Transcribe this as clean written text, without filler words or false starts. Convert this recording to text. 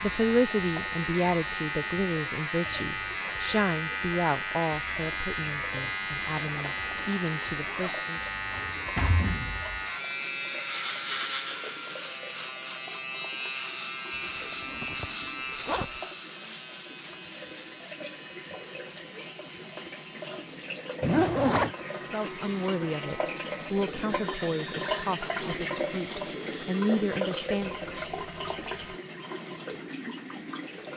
The felicity and beatitude that glitters in virtue shines throughout all her appurtenances and avenues, even to the first felt unworthy of it, who will counterpoise its cost with its fruit, and neither understands it.